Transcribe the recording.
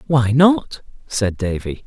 "Why not?" said Davy.